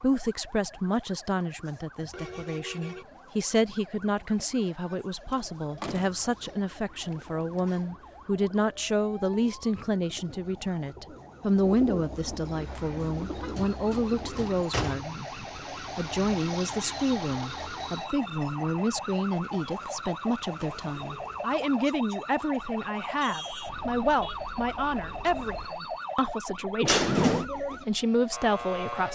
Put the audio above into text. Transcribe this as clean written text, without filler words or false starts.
Booth expressed much astonishment at this declaration. He said he could not conceive how it was possible to have such an affection for a woman who did not show the least inclination to return it. From the window of this delightful room, one overlooked the rose garden. Adjoining was the schoolroom, a big room where Miss Green and Edith spent much of their time. I am giving you everything I have. My wealth, my honor, everything. Awful situation. And she moved stealthily across